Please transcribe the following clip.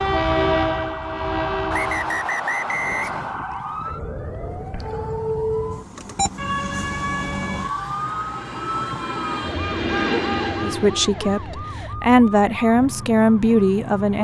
Which she kept, and that harum-scarum beauty of an